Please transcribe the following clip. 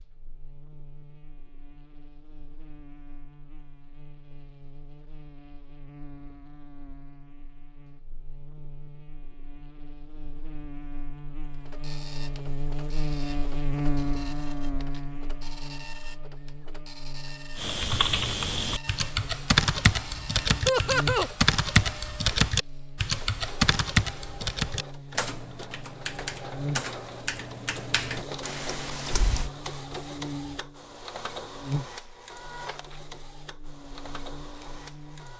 (no speech)